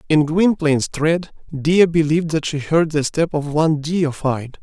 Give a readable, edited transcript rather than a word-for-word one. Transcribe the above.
In Gwynplaine's thread, Dia believed that she heard the step of one Deified.